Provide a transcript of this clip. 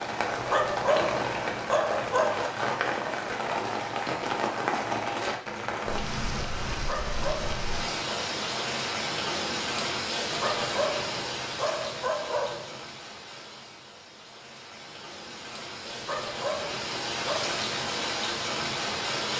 (no speech)